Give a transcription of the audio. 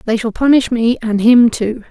They shall punish me and him too.